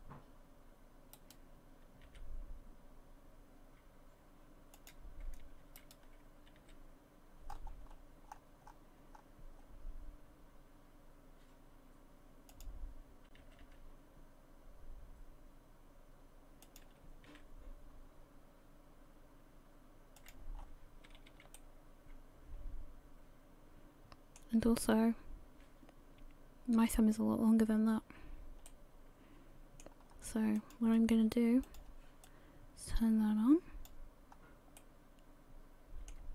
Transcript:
And also, my thumb is a lot longer than that. So what I'm going to do is turn that on.